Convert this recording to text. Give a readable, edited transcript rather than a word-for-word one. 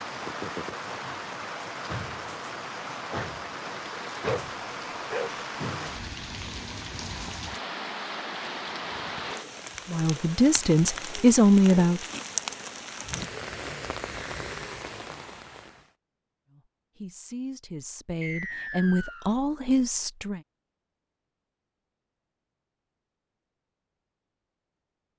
while the distance is only about. He seized his spade and with all his strength